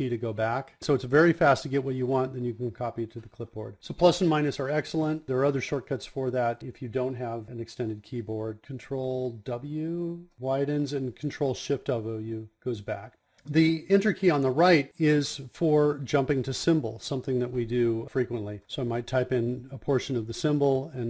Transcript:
to go back. So it's very fast to get what you want, then you can copy it to the clipboard. So plus and minus are excellent. There are other shortcuts for that if you don't have an extended keyboard. Control W widens and Control Shift W goes back. The Enter key on the right is for jumping to symbol, something that we do frequently. So I might type in a portion of the symbol and